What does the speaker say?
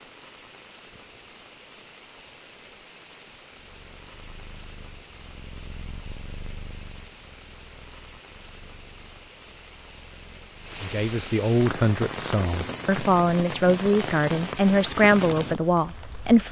Gave us the old 100th Psalm. Her fall in Miss Rosalie's garden and her scramble over the wall. And